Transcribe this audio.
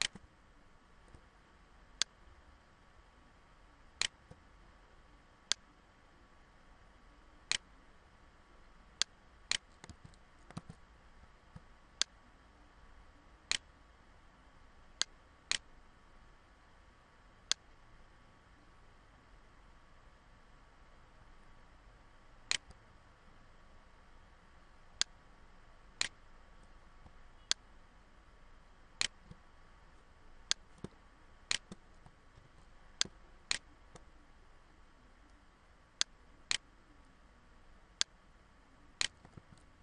(no speech)